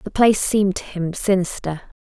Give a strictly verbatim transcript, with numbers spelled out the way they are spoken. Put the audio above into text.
The place seemed to him sinister,